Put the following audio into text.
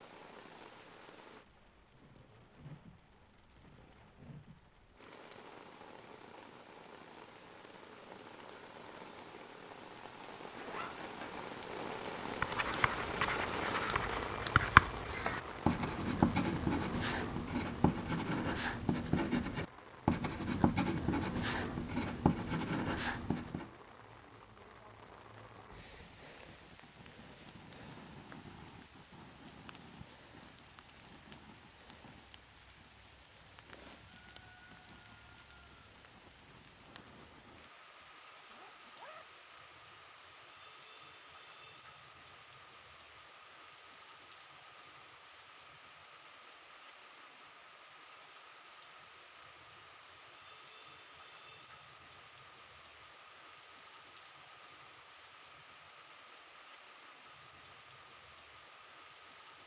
(no speech)